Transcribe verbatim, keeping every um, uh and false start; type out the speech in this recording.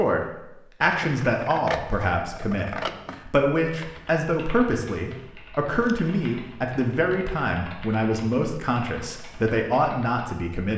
Or actions that all, perhaps, commit, but which, as though purposely, occurred to me at the very time when I was most conscious that they ought not to be committed.